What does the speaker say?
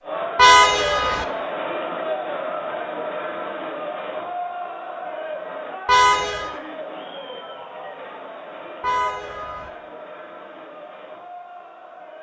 (no speech)